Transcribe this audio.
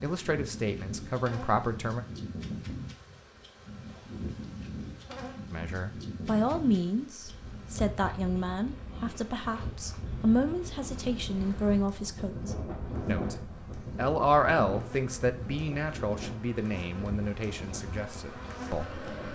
Illustrative statements covering proper term measure. "By all means," said that young man, after perhaps a moment's hesitation in throwing off his coat. Note: LRL thinks that B natural should be the name when the notation suggests it.